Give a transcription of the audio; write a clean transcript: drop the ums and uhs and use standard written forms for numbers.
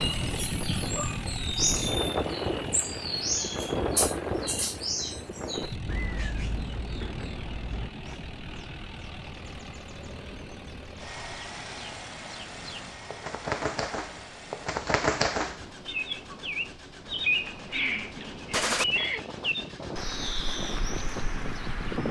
(no speech)